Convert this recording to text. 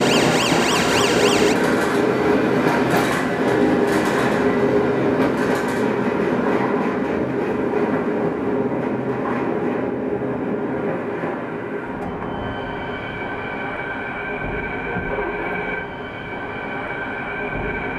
(no speech)